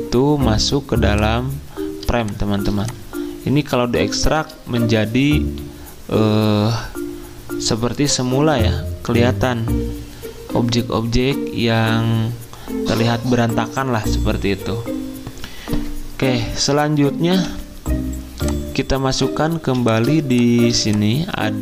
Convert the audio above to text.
itu masuk ke dalam frame, teman-teman. Ini kalau diekstrak menjadi seperti semula ya, kelihatan objek-objek yang terlihat berantakan lah, seperti itu. Oke, selanjutnya kita masukkan kembali di sini ada